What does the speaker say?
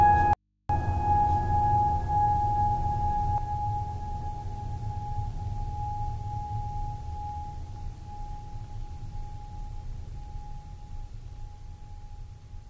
(no speech)